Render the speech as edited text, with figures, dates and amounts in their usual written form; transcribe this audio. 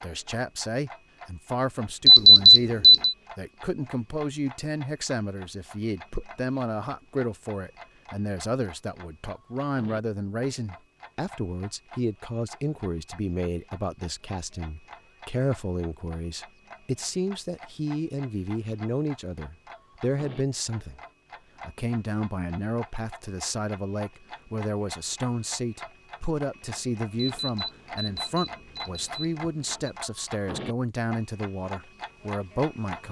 There's chaps, eh? And far from stupid ones either, that couldn't compose you 10 hexameters if you'd put them on a hot griddle for it. And there's others that would talk rhyme rather than raisin. Afterwards, he had caused inquiries to be made about this casting. Careful inquiries. It seems that he and Vivi had known each other. There had been something. I came down by a narrow path to the side of a lake where there was a stone seat put up to see the view from, and in front was 3 wooden steps of stairs going down into the water where a boat might come.